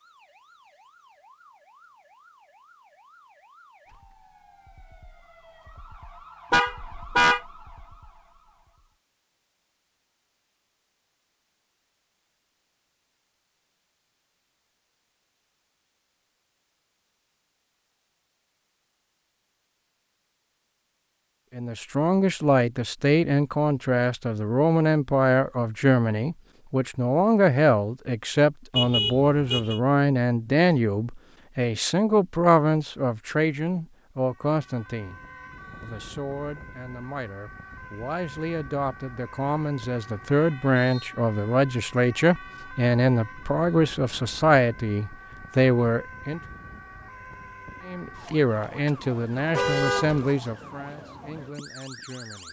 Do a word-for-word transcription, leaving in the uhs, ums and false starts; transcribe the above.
In the strongest light the state and contrast of the Roman Empire of Germany, which no longer held, except on the borders of the Rhine and Danube, a single province of Trajan or Constantine. The sword and the mitre wisely adopted the commons as the third branch of the legislature, and in the progress of society they were in the same era into the national assemblies of France, England, and Germany.